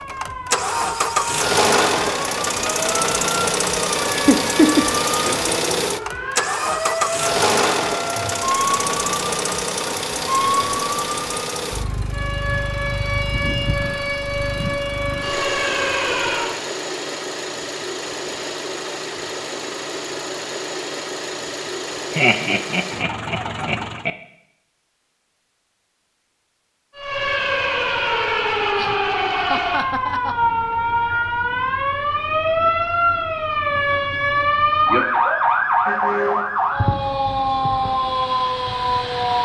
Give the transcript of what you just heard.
Yep.